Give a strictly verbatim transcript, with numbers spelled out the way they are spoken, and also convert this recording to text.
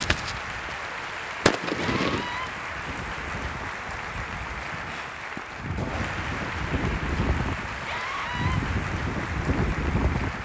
(no speech)